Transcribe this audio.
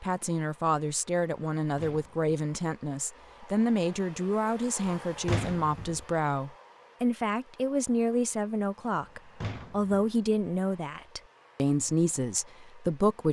Patsy and her father stared at one another with grave intentness. Then the Major drew out his handkerchief and mopped his brow. In fact, it was nearly 7 o'clock, although he didn't know that. Jane's Nieces, the book which